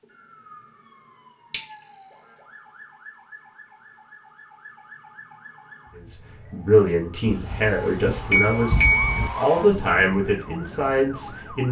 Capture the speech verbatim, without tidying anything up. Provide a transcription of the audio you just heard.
Brilliantine hair just when I was all the time with its insides in